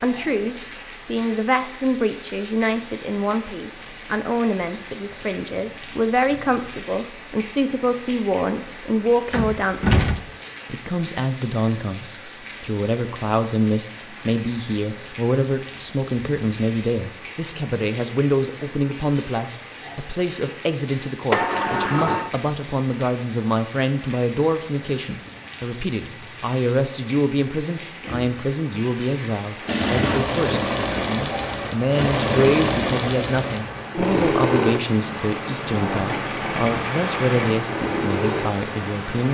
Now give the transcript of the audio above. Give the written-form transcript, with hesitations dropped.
and trews, being the vest and breeches united in one piece and ornamented with fringes, were very comfortable and suitable to be worn in walking or dancing. It comes as the dawn comes, through whatever clouds and mists may be here, or whatever smoke and curtains may be there. This cabaret has windows opening upon the place, a place of exit into the court, which must abut upon the gardens of my friend by a door of communication. I repeat it, I arrested, you will be imprisoned, I imprisoned, you will be exiled. I will go first, a man is brave because he has nothing. All obligations to Eastern thought are less readily estimated by a European